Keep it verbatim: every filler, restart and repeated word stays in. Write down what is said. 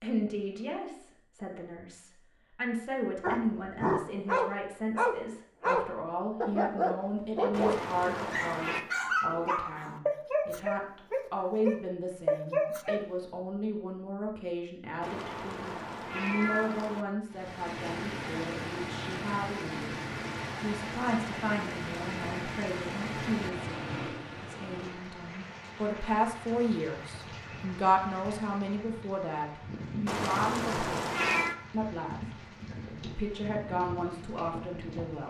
"Indeed, yes," said the nurse, "and so would anyone else in his right senses. After all, he had known it in his heart of hearts all the time. It had always been the same. It was only one more occasion added to the innumerable ones that had gone before which she had alluded. He was surprised to find him there, and I prayed not to visit him, as Ada went on. For the past four years, and God knows how many before that, he laughed, not laughed. The pitcher had gone once too often to the well.